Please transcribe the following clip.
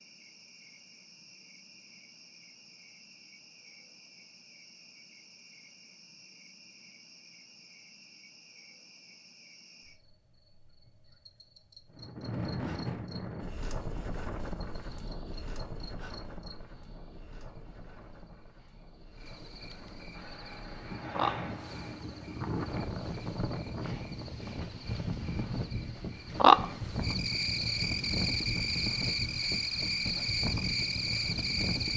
(no speech)